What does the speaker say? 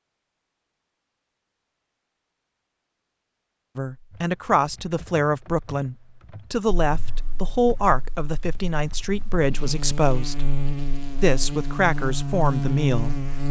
and across to the flare of Brooklyn. To the left, the whole arc of the 59th Street Bridge was exposed. This, with crackers, formed the meal.